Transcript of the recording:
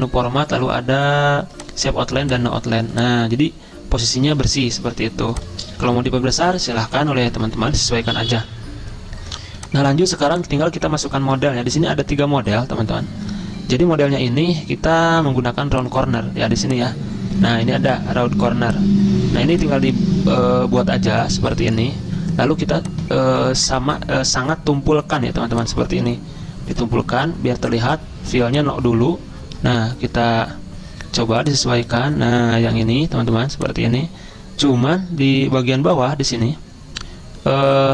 format, lalu ada save outline dan no outline. Nah, jadi posisinya bersih seperti itu. Kalau mau diperbesar silahkan oleh teman-teman, sesuaikan aja. Nah, lanjut sekarang tinggal kita masukkan modelnya. Di sini ada 3 model, teman-teman. Jadi modelnya ini kita menggunakan round corner ya di sini ya. Nah, ini ada round corner. Nah, ini tinggal dibuat aja seperti ini. Lalu kita sangat tumpulkan ya teman-teman, seperti ini. Ditumpulkan biar terlihat filenya no dulu. Nah, kita coba disesuaikan. Nah, yang ini teman-teman seperti ini. Cuman di bagian bawah di sini